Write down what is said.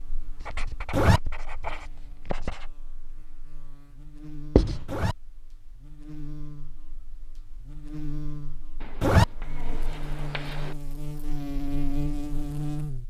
(no speech)